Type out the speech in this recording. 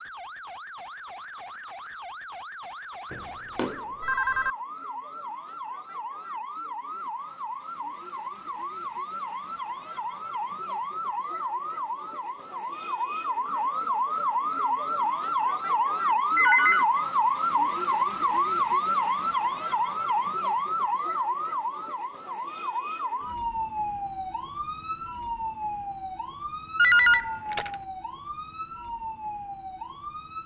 (no speech)